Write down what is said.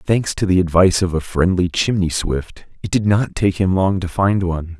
Thanks to the advice of a friendly chimney swift, it did not take him long to find one.